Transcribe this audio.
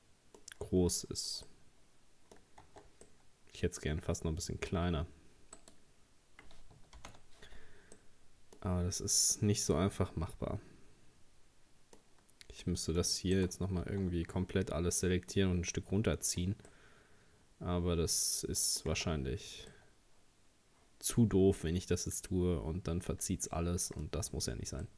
groß ist. Ich hätte es gern fast noch ein bisschen kleiner. Aber das ist nicht so einfach machbar. Ich müsste das hier jetzt nochmal irgendwie komplett alles selektieren und ein Stück runterziehen. Aber das ist wahrscheinlich zu doof, wenn ich das jetzt tue und dann verzieht es alles und das muss ja nicht sein.